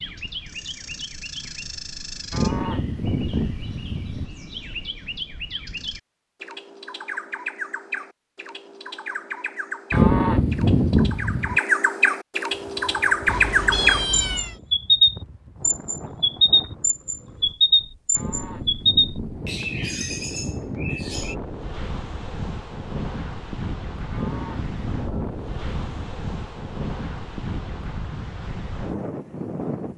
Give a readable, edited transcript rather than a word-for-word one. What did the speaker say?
(no speech)